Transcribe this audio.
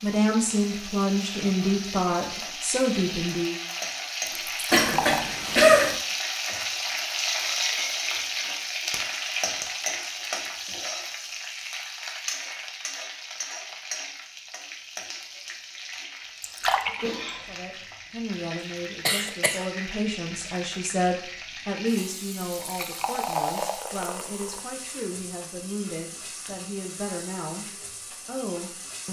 Madame seemed plunged in deep thought, so deep indeed. Henrietta made a gesture full of impatience as she said, "At least you know all the court knows. Well, it is quite true he has been wounded, that he is better now." "Oh,